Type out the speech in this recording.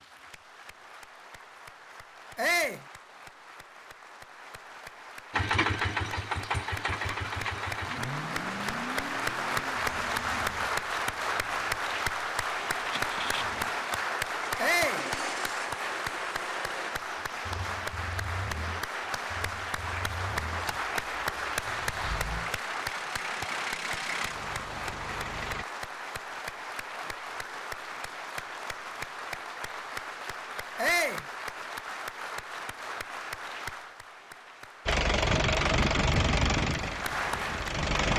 Hey!